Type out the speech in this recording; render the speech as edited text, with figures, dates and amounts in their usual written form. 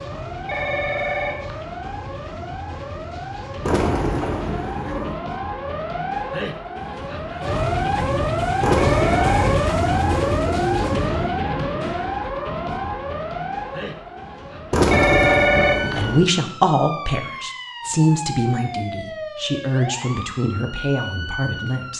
We shall all perish. Seems to be my duty, she urged from between her pale and parted lips.